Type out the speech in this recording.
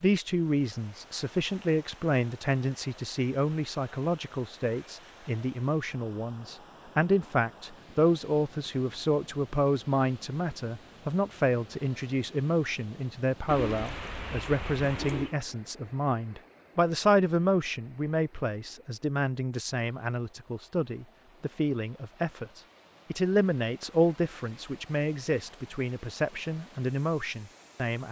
These two reasons sufficiently explain the tendency to see only psychological states in the emotional ones. And in fact, those authors who have sought to oppose mind to matter have not failed to introduce emotion into their parallel as representing the essence of mind. By the side of emotion we may place, as demanding the same analytical study, the feeling of effort. It eliminates all difference which may exist between a perception and an emotion.